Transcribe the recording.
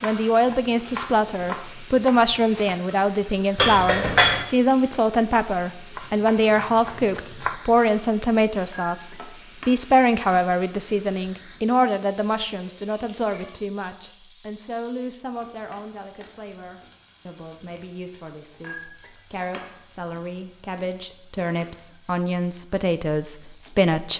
When the oil begins to splutter, put the mushrooms in without dipping in flour. Season with salt and pepper, and when they are half cooked, pour in some tomato sauce. Be sparing, however, with the seasoning, in order that the mushrooms do not absorb it too much, and so lose some of their own delicate flavor. Vegetables may be used for this soup. Carrots, celery, cabbage, turnips, onions, potatoes, spinach,